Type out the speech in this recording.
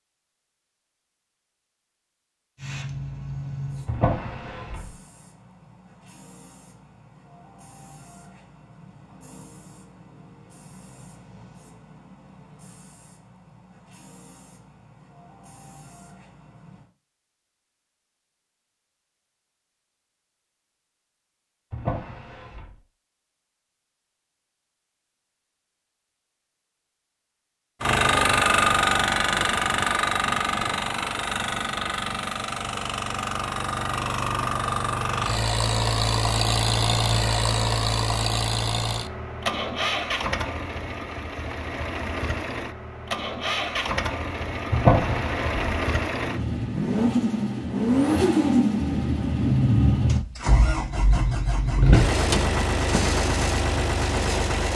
(no speech)